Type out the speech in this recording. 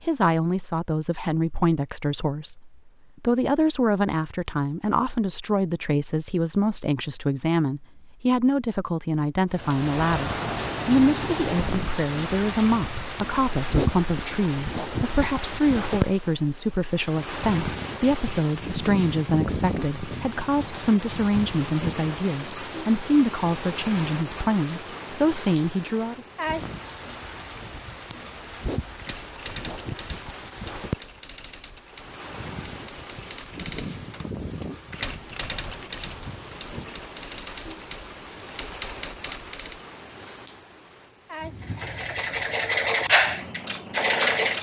His eye only sought those of Henry Poindexter's horse. Though the others were of an after time, and often destroyed the traces he was most anxious to examine, he had no difficulty in identifying the latter. In the midst of the open prairie there is a motte, a coppice or clump of trees, of perhaps 3 or 4 acres in superficial extent. The episode, strange as unexpected, had caused some disarrangement in his ideas, and seemed to call for change in his plans. So saying, he drew out his...